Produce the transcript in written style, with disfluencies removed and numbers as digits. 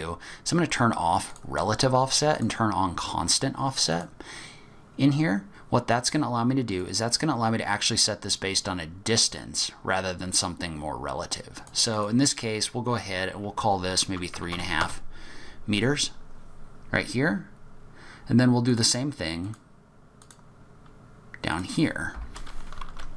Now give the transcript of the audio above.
So I'm going to turn off relative offset and turn on constant offset. In here, what that's going to allow me to do is that's going to allow me to actually set this based on a distance rather than something more relative. So in this case, we'll go ahead and we'll call this maybe 3.5 meters right here. And then we'll do the same thing down here.